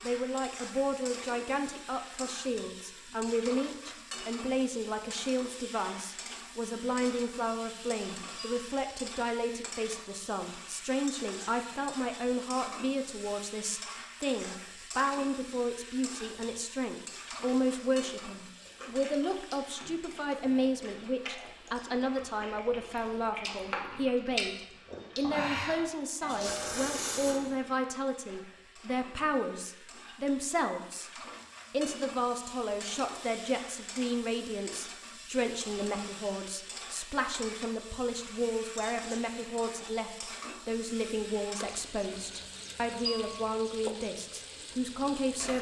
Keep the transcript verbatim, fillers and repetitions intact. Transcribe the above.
They were like a border of gigantic upthrust shields, and within each, and blazing like a shield's device, was a blinding flower of flame, the reflected, dilated face of the sun. Strangely, I felt my own heart veer towards this thing, bowing before its beauty and its strength, almost worshipping, with a look of stupefied amazement which, at another time, I would have found laughable. He obeyed. In their enclosing size dwelt all their vitality, their powers, themselves. Into the vast hollow shot their jets of green radiance, drenching the metal hordes, splashing from the polished walls wherever the metal hordes had left those living walls exposed. A wheel of wan green discs, whose concave surface